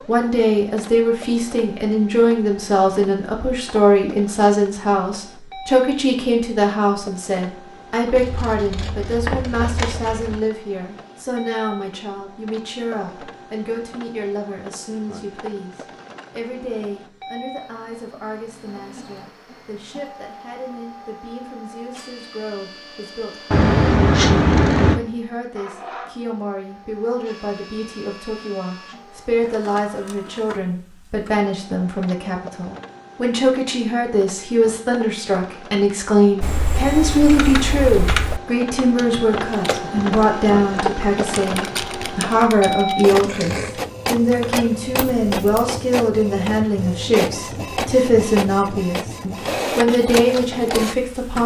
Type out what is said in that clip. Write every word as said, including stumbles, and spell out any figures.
One day, as they were feasting and enjoying themselves in an upper story in Sazen's house, Chokichi came to the house and said, "I beg pardon, but does one Master Sazen live here? So now, my child, you may cheer up and go to meet your lover as soon as you please." Every day, under the eyes of Argus the Master, the ship that had in it the beam from Zeus's grove was built. When he heard this, Kiyomori, bewildered by the beauty of Tokiwa, spared the lives of her children, but banished them from the capital. When Chokichi heard this, he was thunderstruck and exclaimed, "Can this really be true?" Great timbers were cut and brought down to Pagasae, the harbor of Iolcus. Then there came two men well skilled in the handling of ships, Tiphys and Nauplius. When the day which had been fixed upon